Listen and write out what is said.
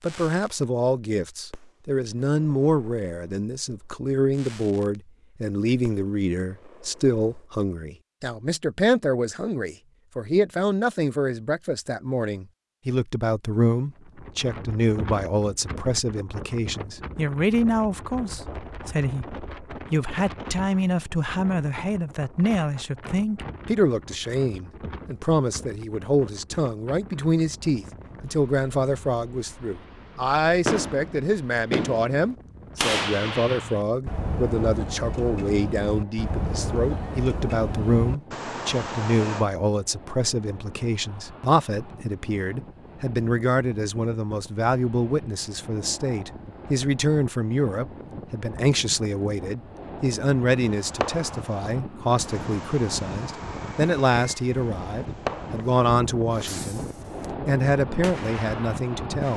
But perhaps of all gifts, there is none more rare than this of clearing the board and leaving the reader still hungry. Now, Mr. Panther was hungry, for he had found nothing for his breakfast that morning. He looked about the room, checked anew by all its oppressive implications. "You're ready now, of course," said he. "You've had time enough to hammer the head of that nail, I should think." Peter looked ashamed and promised that he would hold his tongue right between his teeth until Grandfather Frog was through. "I suspect that his mammy taught him," said Grandfather Frog, with another chuckle way down deep in his throat. He looked about the room, checked anew by all its oppressive implications. Moffat, it appeared, had been regarded as one of the most valuable witnesses for the state. His return from Europe had been anxiously awaited, his unreadiness to testify caustically criticized. Then at last he had arrived, had gone on to Washington, and had apparently had nothing to tell.